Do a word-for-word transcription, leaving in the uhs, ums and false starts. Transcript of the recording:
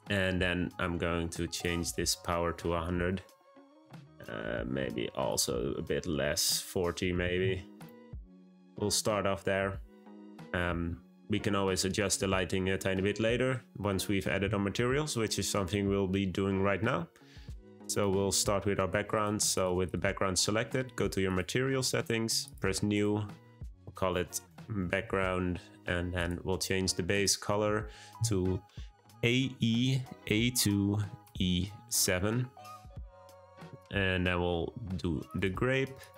And then I'm going to change this power to one hundred. Uh, maybe also a bit less, forty maybe. We'll start off there. Um, we can always adjust the lighting a tiny bit later once we've added our materials, which is something we'll be doing right now. So we'll start with our background. So with the background selected, go to your material settings, press new, we'll call it background, and then we'll change the base color to A E A two E seven. And then we'll do the grape,